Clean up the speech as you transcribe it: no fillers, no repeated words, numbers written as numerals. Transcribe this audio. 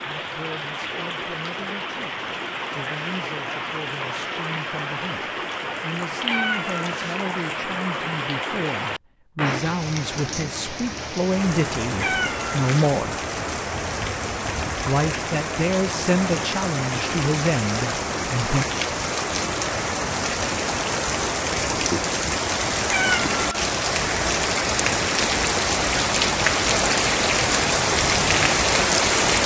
That bird has fled to another retreat, where the angels before her scream from the heat, and the singing whose melody charmed me before resounds with his sweet flowing ditty no more. Life that dares send a challenge to his end, and which